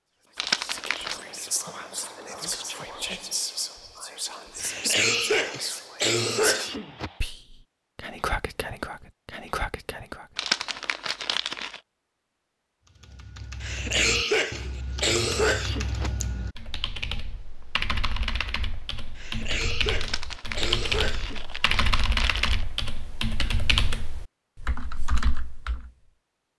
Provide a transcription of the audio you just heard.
Kenny Crockett.